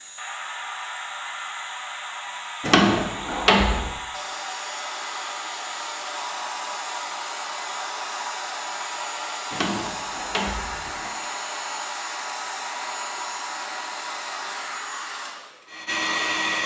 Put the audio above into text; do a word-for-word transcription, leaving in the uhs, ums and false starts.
(no speech)